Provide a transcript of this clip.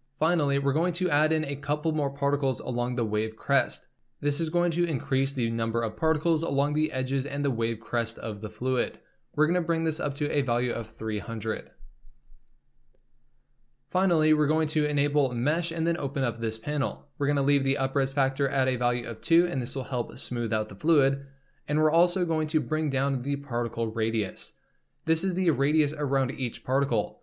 Finally, we're going to add in a couple more particles along the wave crest. This is going to increase the number of particles along the edges and the wave crest of the fluid. We're going to bring this up to a value of 300. Finally, we're going to enable mesh and then open up this panel. We're going to leave the upres factor at a value of 2, and this will help smooth out the fluid. And we're also going to bring down the particle radius. This is the radius around each particle.